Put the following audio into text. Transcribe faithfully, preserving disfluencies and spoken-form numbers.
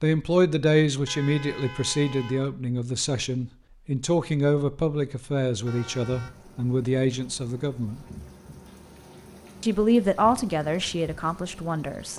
They employed the days which immediately preceded the opening of the session in talking over public affairs with each other and with the agents of the government. She believed that altogether she had accomplished wonders.